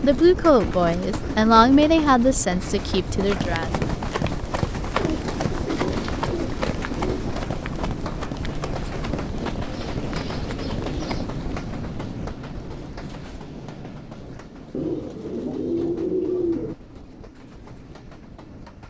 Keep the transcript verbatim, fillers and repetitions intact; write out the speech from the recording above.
the Blue Coat Boys, and long may they have the sense to keep to their dress.